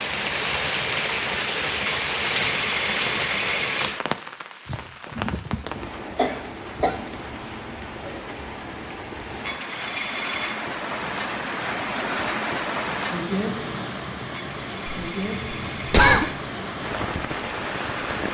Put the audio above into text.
Thank you.